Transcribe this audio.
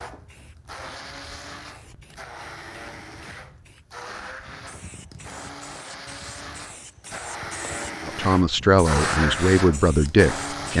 Tom Estrello and his wayward brother Dick